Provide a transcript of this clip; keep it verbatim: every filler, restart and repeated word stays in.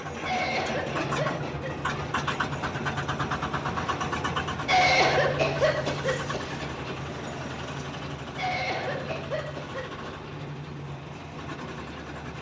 (no speech)